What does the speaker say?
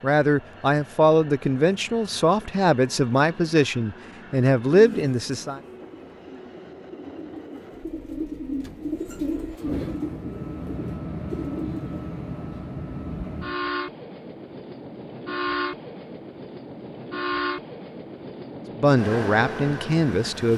Rather, I have followed the conventional soft habits of my position and have lived in the society. Bundle wrapped in canvas to